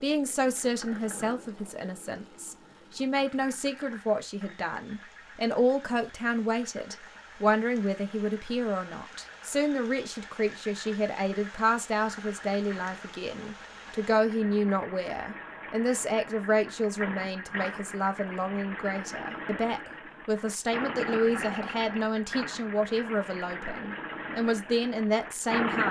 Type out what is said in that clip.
Being so certain herself of his innocence, she made no secret of what she had done, and all Coketown waited, wondering whether he would appear or not. Soon the wretched creature she had aided passed out of his daily life again, to go he knew not where, and this act of Rachel's remained to make his love and longing greater. Back, with the statement that Louisa had had no intention whatever of eloping, and was then in that same house